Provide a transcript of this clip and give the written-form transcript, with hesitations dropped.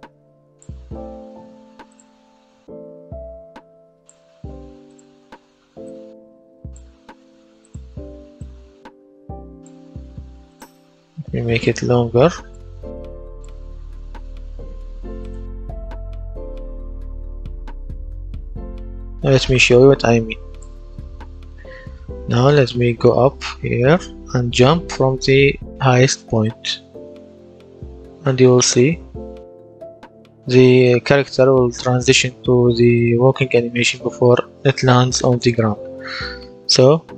We make it longer. Now let me show you what I mean. Now let me go up here and jump from the highest point, and you will see the character will transition to the walking animation before it lands on the ground. So